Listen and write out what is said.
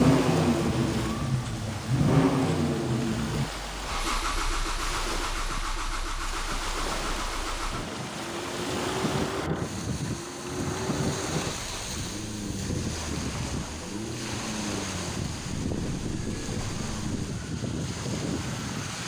(no speech)